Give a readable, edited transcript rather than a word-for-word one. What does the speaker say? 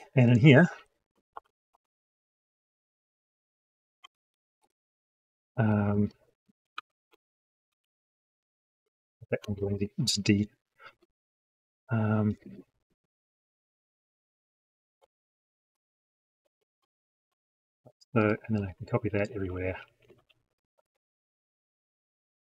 And in here, that won't do anything, it's D. So, and then I can copy that everywhere.